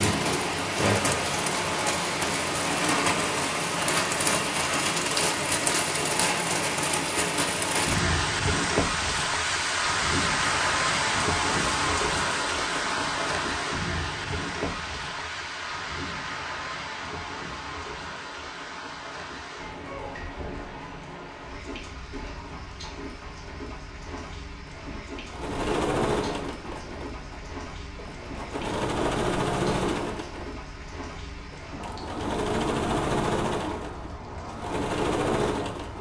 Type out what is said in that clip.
(no speech)